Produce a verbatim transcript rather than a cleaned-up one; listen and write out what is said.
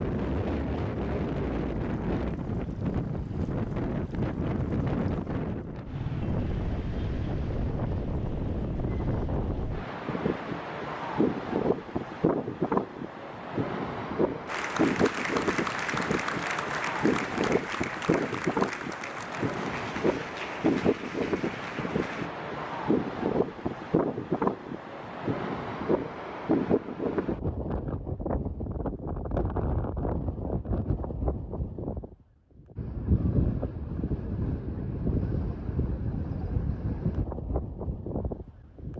(no speech)